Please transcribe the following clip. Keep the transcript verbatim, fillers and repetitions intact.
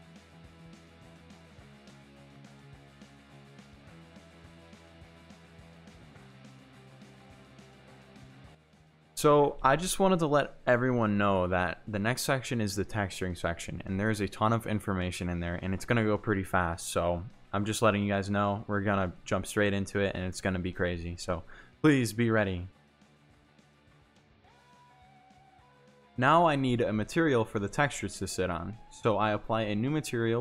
So I just wanted to let everyone know that the next section is the texturing section, and there's a ton of information in there, and it's going to go pretty fast. So I'm just letting you guys know we're going to jump straight into it, and it's going to be crazy. So please be ready. Now I need a material for the textures to sit on. So I apply a new material